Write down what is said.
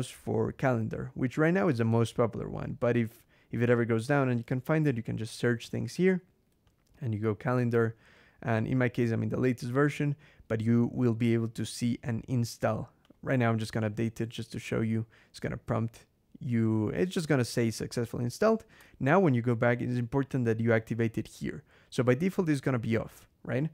for calendar, which right now is the most popular one. But if it ever goes down and you can find it, you can just search things here and you go calendar. And in my case, I'm in the latest version, but you will be able to see an install. Right now, I'm just going to update it just to show you. It's going to prompt you. It's just going to say successfully installed. Now, when you go back, it's important that you activate it here. So by default, it's going to be off, right?